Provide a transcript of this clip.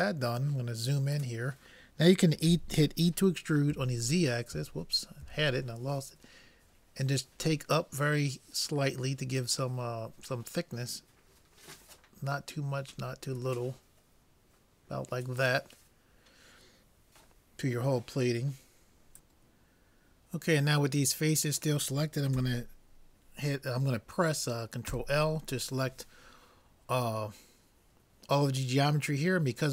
that done, I'm going to zoom in here. Now you can hit E to extrude on the Z-axis. Whoops, I had it and I lost it. And just take up very slightly to give some thickness. Not too much, not too little. About like that. To your whole plating. Okay, and now with these faces still selected, I'm going to press Control L to select all of the geometry here. And because